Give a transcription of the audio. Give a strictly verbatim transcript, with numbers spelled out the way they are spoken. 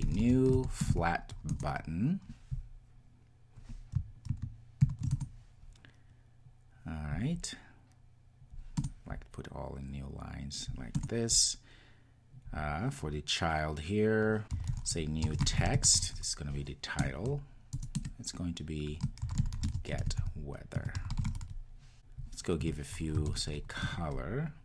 new flat button. All right. Like to put all in new lines like this. Uh, for the child here, say new text. This is going to be the title. It's going to be get weather. Let's go give a few, say, color.